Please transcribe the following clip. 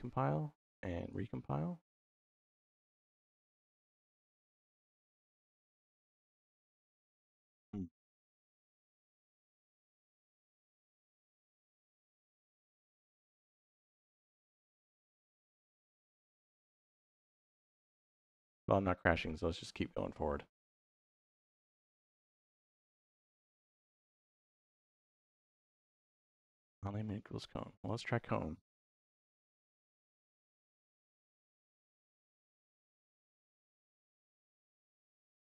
compile and recompile. Well, I'm not crashing, so let's just keep going forward. Name equals cone. Well, let's try cone.